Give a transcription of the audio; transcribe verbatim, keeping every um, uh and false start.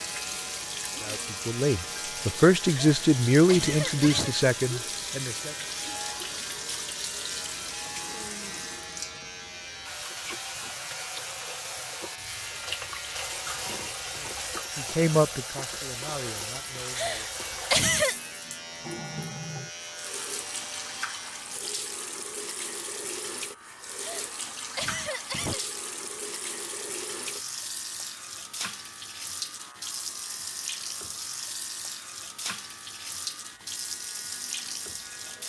Were later. The first existed merely to introduce the second, and the second. He came up to Castellanario, not knowing that.